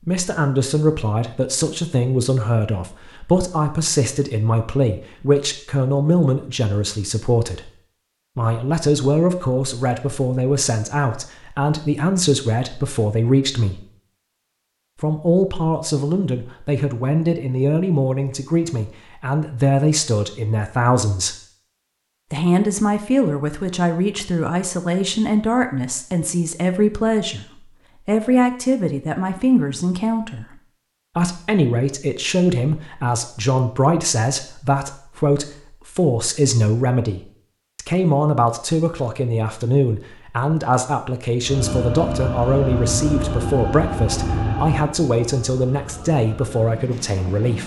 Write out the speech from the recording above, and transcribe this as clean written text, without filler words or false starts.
Mr. Anderson replied that such a thing was unheard of, but I persisted in my plea, which Colonel Milman generously supported. My letters were of course read before they were sent out, and the answers read before they reached me. From all parts of London they had wended in the early morning to greet me, and there they stood in their thousands. The hand is my feeler with which I reach through isolation and darkness and seize every pleasure, every activity that my fingers encounter. At any rate, it showed him, as John Bright says, that, quote, force is no remedy. It came on about 2 o'clock in the afternoon, and as applications for the doctor are only received before breakfast, I had to wait until the next day before I could obtain relief.